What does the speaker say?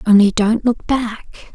Only don't look back.